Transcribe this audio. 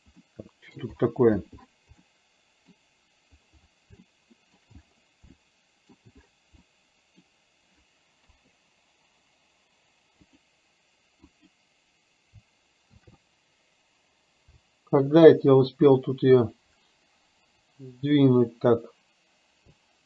Что тут такое? Когда это я успел тут ее сдвинуть так?